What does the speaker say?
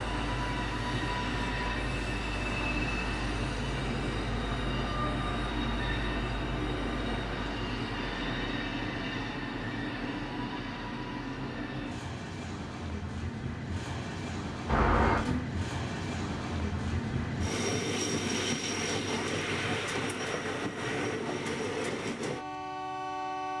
(no speech)